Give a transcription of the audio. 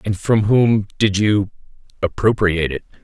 And from whom did you appropriate it?